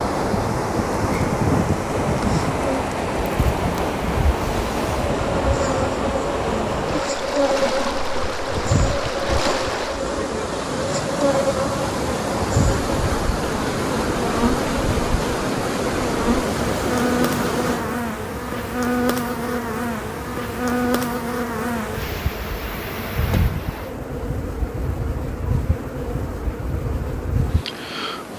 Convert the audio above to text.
(no speech)